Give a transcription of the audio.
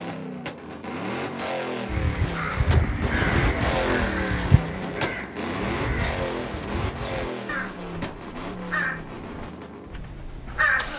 (no speech)